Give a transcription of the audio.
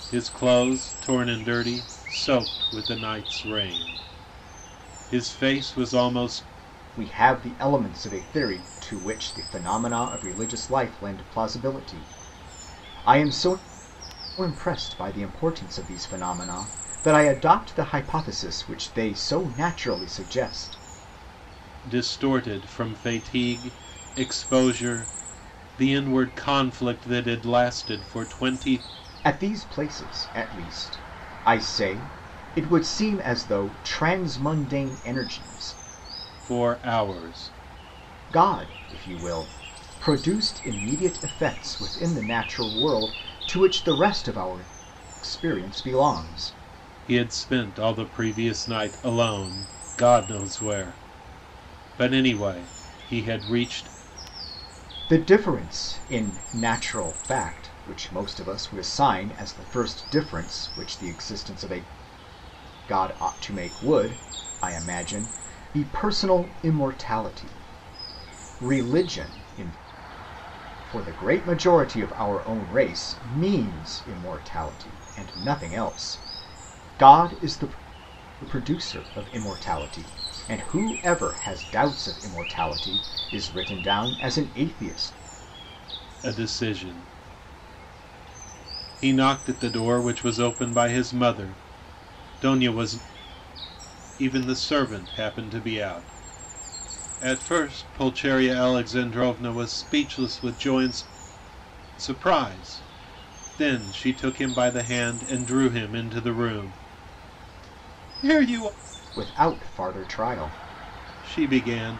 his clothes torn and dirty, soaked with the night's rain. His face was almost... We have the elements of a theory to which the phenomena of religious life lend plausibility. I am so impressed by the importance of these phenomena that I adopt the hypothesis which they so naturally suggest. Distorted from fatigue, exposure, the inward conflict that had lasted for 20... At these places, at least, I say, it would seem as though transmundane energies, for hours, God, if you will, produced immediate effects within the natural world to which the rest of our experience belongs. He had spent all the previous night alone, God knows where. But anyway, he had reached... The difference in natural fact, which most of us would assign as the first difference which the existence of a God ought to make would, I imagine, be personal immortality. Religion, for the great majority of our own race, means immortality and nothing else. God is the producer of immortality, and whoever has doubts of immortality is written down as an atheist. A decision. He knocked at the door, which was opened by his mother. Doña was... Even the servant happened to be out. At first, Pulcheria Alexandrovna was speechless with joy and surprise. Then she took him by the hand and drew him into the room. "Here you are." Without farther trial, she began.